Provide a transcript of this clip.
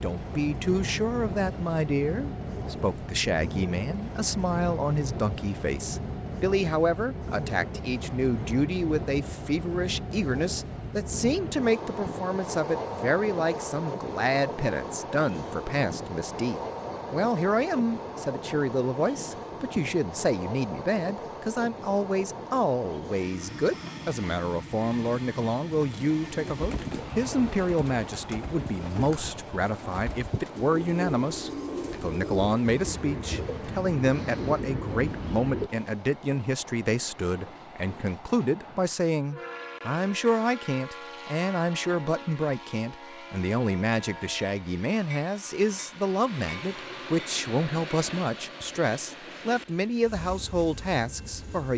"Don't be too sure of that, my dear," spoke the Shaggy Man, a smile on his donkey face. Billy, however, attacked each new duty with a feverish eagerness that seemed to make the performance of it very like some glad penance done for past misdeed. "Well, here I am," said a cheery little voice. "But you shouldn't say you need me bad, 'cause I'm always, always good." "As a matter of form, Lord Nikkolon, will you take a vote? His Imperial Majesty would be most gratified if it were unanimous." So Nikkolon made a speech, telling them at what a great moment in Adityan history they stood, and concluded by saying, "I'm sure I can't, and I'm sure Button-Bright can't, and the only magic the Shaggy Man has is the Love Magnet, which won't help us much. Stress left many of the household tasks for her